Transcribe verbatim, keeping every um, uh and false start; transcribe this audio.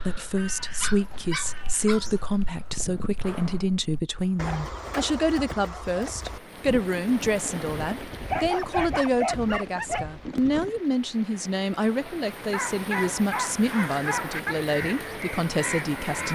That first sweet kiss sealed the compact so quickly entered into between them. I shall go to the club first, get a room, dress and all that, then call at the Hotel Madagascar. Now you mention his name, I recollect they said he was much smitten by this particular lady, the Contessa di Castagneto.